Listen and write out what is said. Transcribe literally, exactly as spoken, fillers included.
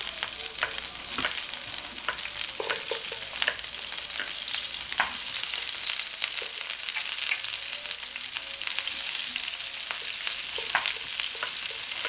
(no speech)